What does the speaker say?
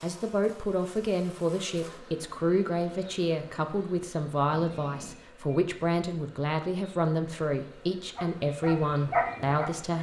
As the boat put off again for the ship, its crew gave a cheer coupled with some vile advice, for which Brandon would gladly have run them through, each and every one, allowed this to